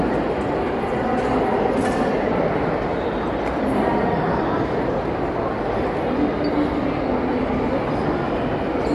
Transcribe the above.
(no speech)